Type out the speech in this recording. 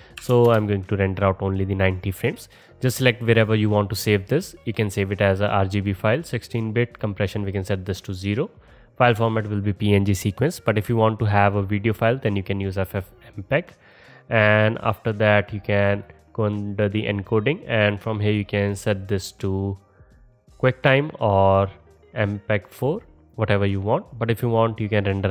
So I'm going to render out only the 90 frames. Just select wherever you want to save this. You can save it as a RGB file, 16-bit compression. We can set this to 0. File format will be PNG sequence, but if you want to have a video file, then you can use FFmpeg. And after that, you can go under the encoding, and from here you can set this to QuickTime or MPEG 4, whatever you want. But if you want, you can render